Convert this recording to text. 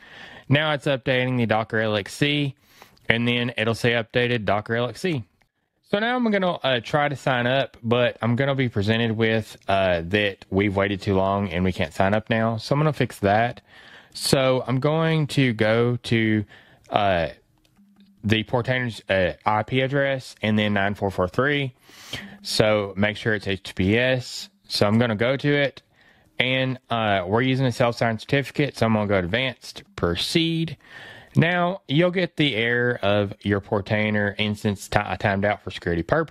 Now it's updating the Docker LXC, and then it'll say updated Docker LXC. So now I'm going to try to sign up, but I'm going to be presented with that we've waited too long and we can't sign up now. So I'm going to fix that. So I'm going to go to the Portainer's IP address and then 9443. So make sure it's HTTPS. So I'm going to go to it, and we're using a self-signed certificate. So I'm going to go to Advanced, Proceed. Now you'll get the error of your Portainer instance timed out for security purposes.